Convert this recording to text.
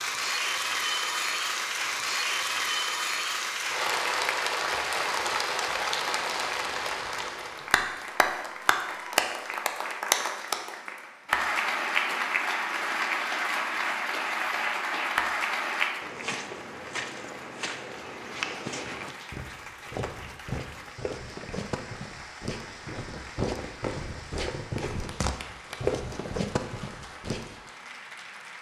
(no speech)